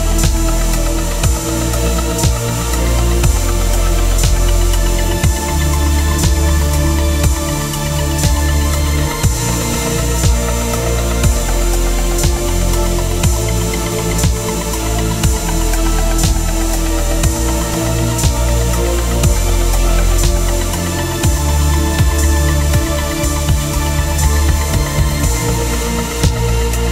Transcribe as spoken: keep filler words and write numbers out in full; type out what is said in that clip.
(no speech)